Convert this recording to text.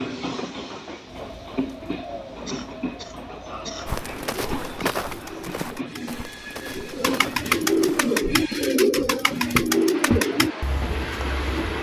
(no speech)